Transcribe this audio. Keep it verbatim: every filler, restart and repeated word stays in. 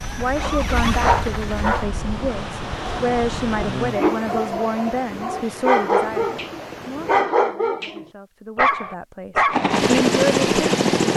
Why she had gone back to the lone place in the woods, where she might have wedded one of those warring barons who sorely desired her, nor had she related herself to the witch of that place, who endured her patience